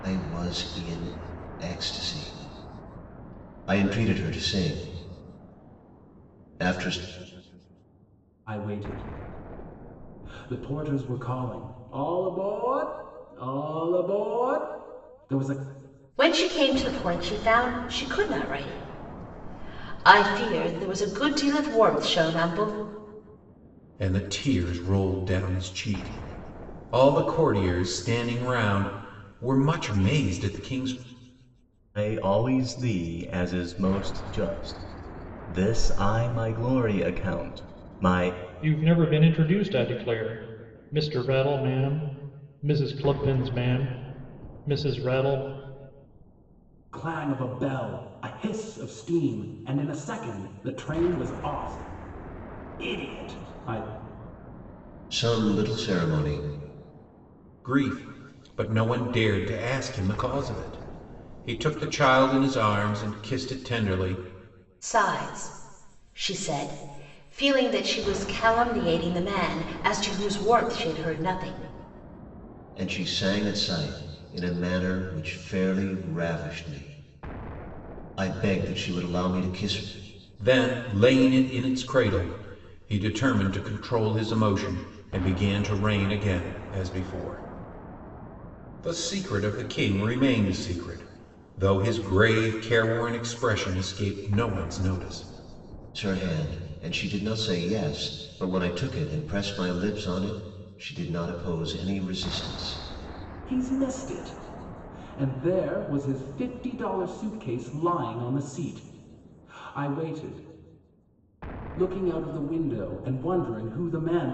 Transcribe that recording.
I was in ecstasy. I entreated her to sing. After... I waited. The porters were calling, "All aboard! All aboard!" There was a... When she came to the point, she found she could not write it. I feared there was a good deal of warmth shown on both. And the tears rolled down his cheek. All the courtiers standing round were much amazed at the king's... Pray always thee as is most just. This I my glory account, my... You've never been introduced, I declare. Mr. Rattle, ma'am. Mrs. Clubpins, ma'am. Mrs. Rattle. Clang of a bell, a hiss of steam, and in a second, the train was off. Idiot! Some little ceremony. Grief, but no one dared to ask him the cause of it. He took the child in his arms and kissed it tenderly. Sighs, she said, feeling that she was calumniating the man as to whose warmth she had heard nothing. And she sang at sight in a manner which fairly ravished me. I begged that she would allow me to kiss her. Then, laying it in its cradle, he determined to control his emotion and began to reign again as before. The secret of the king remained a secret, though his grave, careworn expression escaped no one's notice. Her hand, and she did not say yes, but when I took it and pressed my lips on it, she did not oppose any resistance. He's missed it. And there was his $50 suitcase lying on the seat. I waited, looking out of the window and wondering who the man